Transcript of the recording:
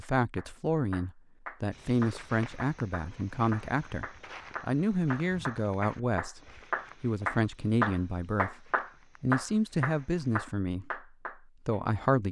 fact, it's Florian, that famous French acrobat and comic actor. I knew him years ago out west. He was a French-Canadian by birth, and he seems to have business for me, though I hardly